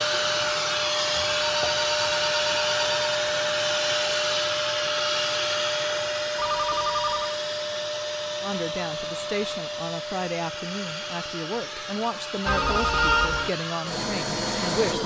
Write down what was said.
Wander down to the station on a Friday afternoon after your work and watch the Mariposa people getting on the train and wish